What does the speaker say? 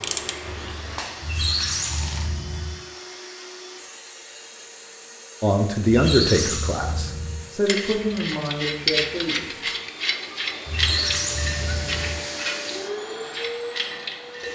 On to the Undertaker class. So to put him in mind of Jeff Reeves.